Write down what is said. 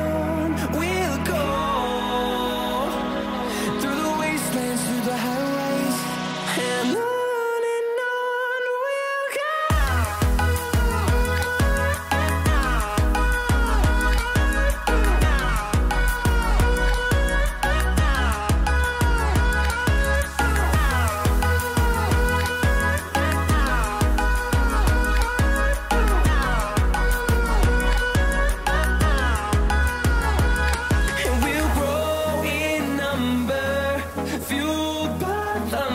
We'll go through the wastelands, through the highways, and on we'll go.